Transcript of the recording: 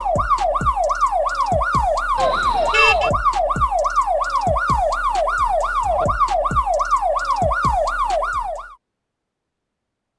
(no speech)